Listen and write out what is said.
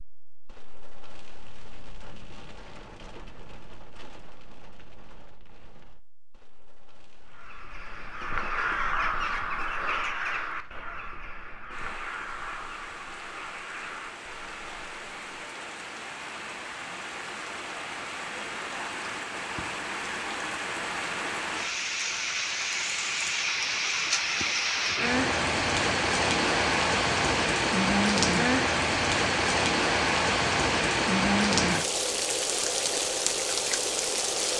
(no speech)